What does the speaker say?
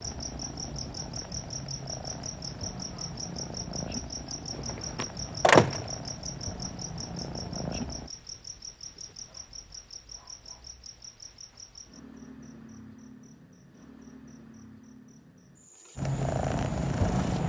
(no speech)